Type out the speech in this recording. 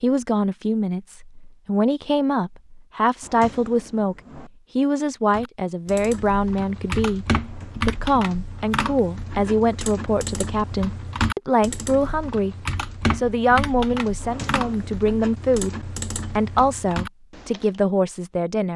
He was gone a few minutes, and when he came up, half stifled with smoke, he was as white as a very brown man could be, but calm and cool as he went to report to the captain. At length grew hungry, so the young woman was sent home to bring them food, and also to give the horses their dinner.